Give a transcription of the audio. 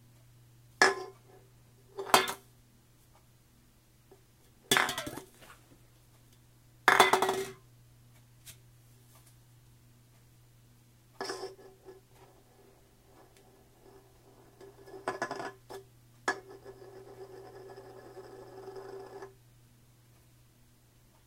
(no speech)